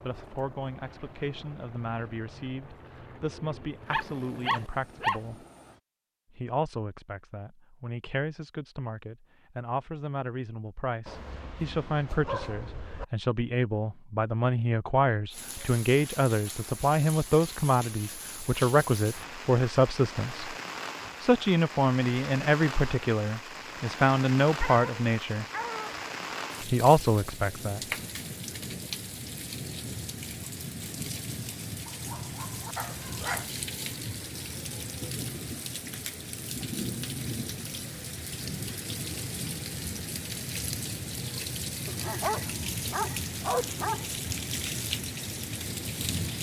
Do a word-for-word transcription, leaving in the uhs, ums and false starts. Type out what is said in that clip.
But if the foregoing explication of the matter be received, this must be absolutely impracticable. He also expects that, when he carries his goods to market, and offers them at a reasonable price, he shall find purchasers, and shall be able, by the money he acquires, to engage others to supply him with those commodities which are requisite for his subsistence. Such uniformity in every particular is found in no part of nature. He also expects that,